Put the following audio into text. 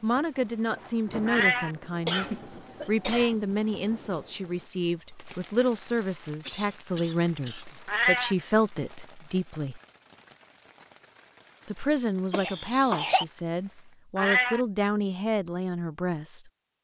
Monica did not seem to notice unkindness, repaying the many insults she received with little services tactfully rendered, but she felt it deeply. The prison was like a palace, she said, while its little downy head lay on her breast.